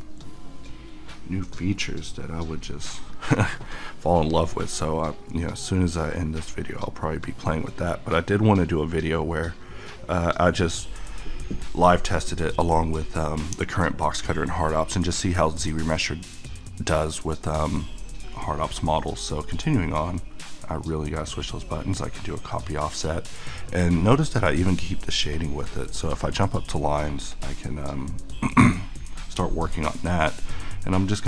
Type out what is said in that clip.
new features that I would just fall in love with. So you know, as soon as I end this video, I'll probably be playing with that. But I did want to do a video where I just live tested it along with the current box cutter and hard ops, and just see how ZRemesher does with hard ops models. So continuing on, I really gotta switch those buttons. I could do a copy offset, and notice that I even keep the shading with it. So if I jump up to lines, I can start working on that, and I'm just